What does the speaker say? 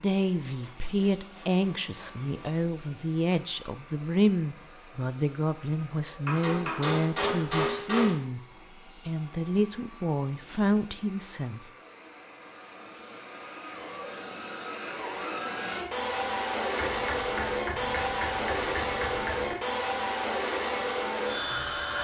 Davy peered anxiously over the edge of the brim, but the goblin was nowhere to be seen, and the little boy found himself